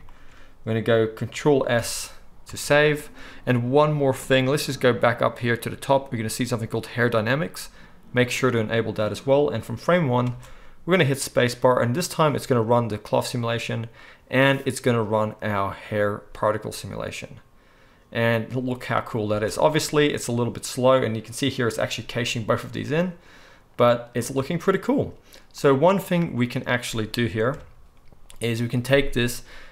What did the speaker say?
I'm going to go Control S to save. And one more thing, let's just go back up here to the top. We're going to see something called Hair Dynamics. Make sure to enable that as well. And from frame 1, we're going to hit spacebar, and this time it's going to run the cloth simulation and it's going to run our hair particle simulation. And look how cool that is. Obviously it's a little bit slow, and you can see here it's actually caching both of these in, but it's looking pretty cool. So one thing we can actually do here is we can take this